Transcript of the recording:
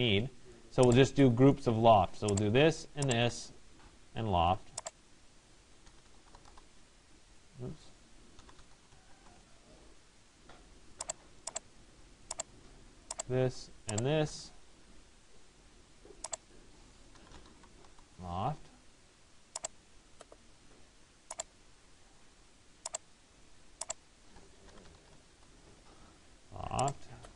need. So we'll just do groups of loft. So we'll do this and loft. Oops. This and this. Loft. Loft.